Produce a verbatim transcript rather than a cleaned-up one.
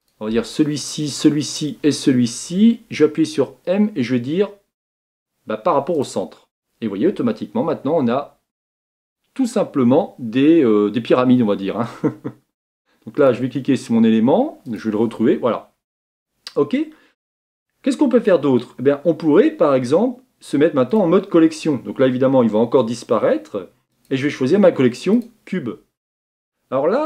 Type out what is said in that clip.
On va dire celui-ci, celui-ci et celui-ci. Je vais appuyer sur M et je vais dire bah, par rapport au centre. Et vous voyez, automatiquement, maintenant, on a tout simplement des, euh, des pyramides, on va dire. Hein. Donc là, je vais cliquer sur mon élément, je vais le retrouver, voilà. OK. Qu'est-ce qu'on peut faire d'autre? Eh bien, on pourrait, par exemple, se mettre maintenant en mode collection. Donc là, évidemment, il va encore disparaître. Et je vais choisir ma collection cube. Alors là,